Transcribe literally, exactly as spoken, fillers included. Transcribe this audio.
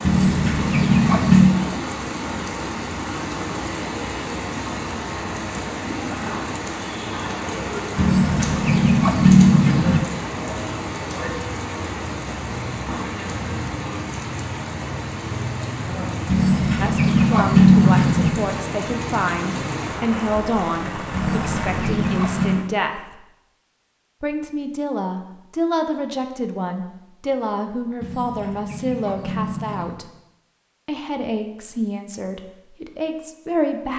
Hesper clung to what supports they could find, and held on, expecting instant death. "Bring to me Dilla, Dilla the rejected one, Dilla whom her father Masilo cast out." "My head aches," he answered. "It aches very badly."